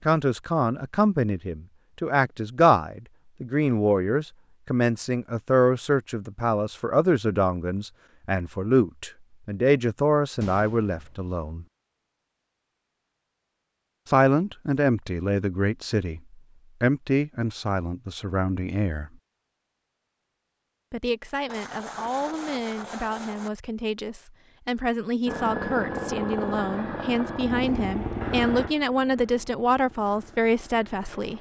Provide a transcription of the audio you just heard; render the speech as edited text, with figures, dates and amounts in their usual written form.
Kantos Kan accompanied him to act as guide, the green warriors commencing a thorough search of the palace for other Zodongans and for loot, and Dejothoras and I were left alone. Silent and empty lay the great city, empty and silent the surrounding air. But the excitement of all the men about him was contagious, and presently he saw Kurt standing alone, hands behind him, and looking at one of the distant waterfalls very steadfastly.